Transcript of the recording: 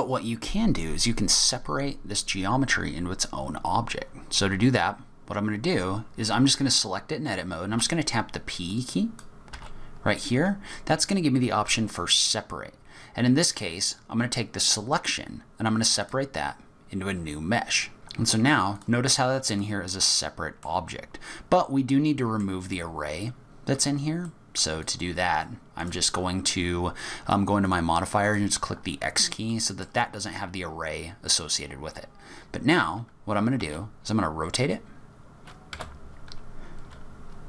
But what you can do is you can separate this geometry into its own object. So to do that, what I'm going to do is I'm just going to select it in edit mode, and I'm just going to tap the P key right here. That's going to give me the option for separate. And in this case, I'm going to take the selection and I'm going to separate that into a new mesh. And so now notice how that's in here as a separate object. But we do need to remove the array that's in here. So to do that, I'm just going to go into my modifier and just click the X key so that that doesn't have the array associated with it. But now what I'm going to do is I'm going to rotate it.